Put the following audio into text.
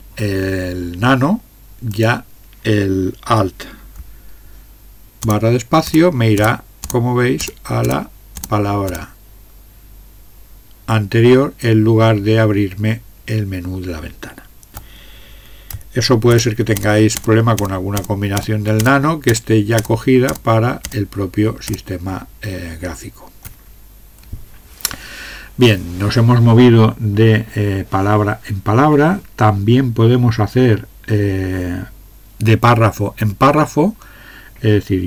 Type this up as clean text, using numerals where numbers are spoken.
el nano, ya el alt barra de espacio me irá, como veis, a la palabra anterior en lugar de abrirme el menú de la ventana. Eso puede ser que tengáis problema con alguna combinación del nano que esté ya cogida para el propio sistema gráfico. Bien, nos hemos movido de palabra en palabra. También podemos hacer de párrafo en párrafo, es decir,